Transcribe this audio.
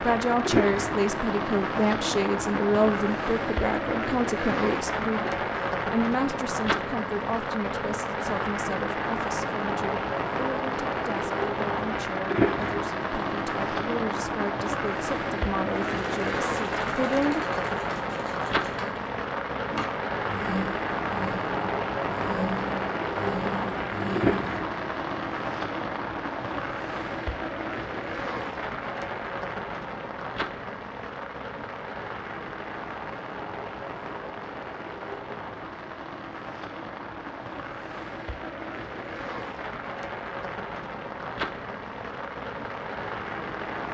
Fragile chairs, lace petticoat, lamp shades, and irrelevant bric-a-brac are consequently excluded, and the master's sense of comfort often expresses itself in a set of office furniture, a romantic desk with an armchair and others of the common type, later described as the accepted model of luxurious seat.